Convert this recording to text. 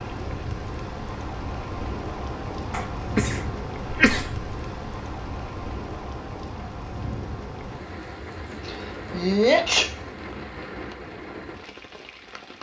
Yitch.